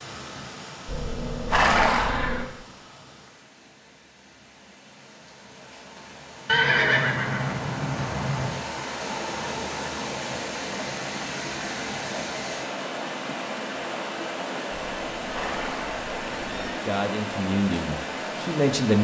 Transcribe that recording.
God in communion. She mentioned the